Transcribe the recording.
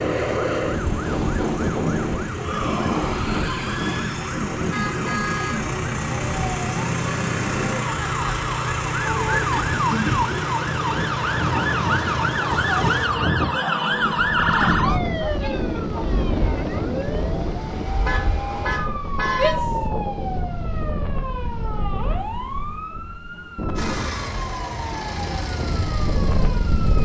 (no speech)